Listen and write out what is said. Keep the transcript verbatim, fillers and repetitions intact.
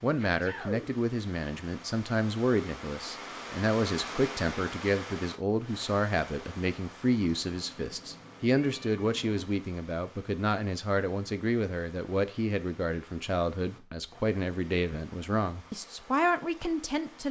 One matter connected with his management sometimes worried Nicholas, and that was his quick temper together with his old hussar habit of making free use of his fists. He understood what she was weeping about, but could not in his heart at once agree with her that what he had regarded from childhood as quite an everyday event was wrong. "Why aren't we content to